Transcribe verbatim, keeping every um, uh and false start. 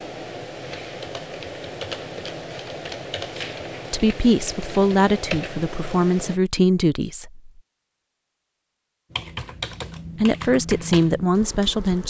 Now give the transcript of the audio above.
To be peace with full latitude for the performance of routine duties. And at first it seemed that one special bench